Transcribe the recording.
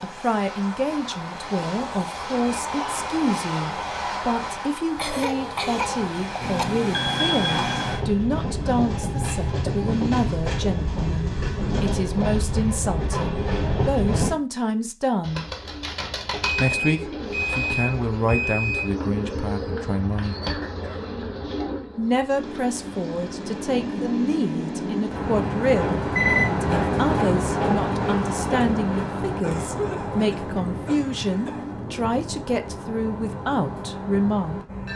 A prior engagement will, of course, excuse you, but if you plead fatigue or really feel it, do not dance the set with another gentleman. It is most insulting, though sometimes done. Next week, if you can, we'll ride down to the Grange Park and try mine. Never press forward to take the lead in a quadrille, and if others, not understanding the figures, make confusion, try to get through without remark.